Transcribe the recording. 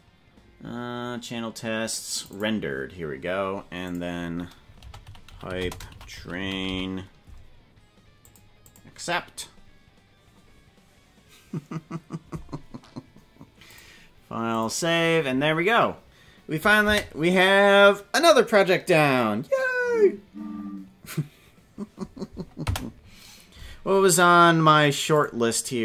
Channel tests rendered. Here we go. And then pipe train accept. File save, and there we go. We have another project down. Yay! What was on my short list here?